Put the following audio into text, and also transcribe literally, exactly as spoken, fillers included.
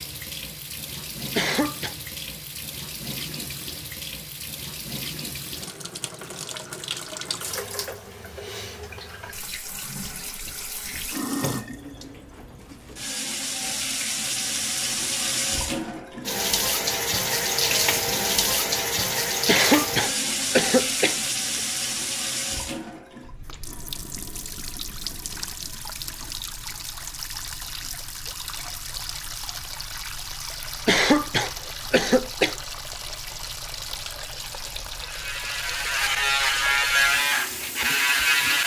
(no speech)